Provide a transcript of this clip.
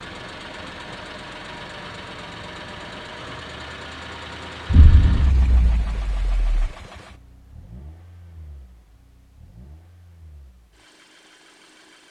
(no speech)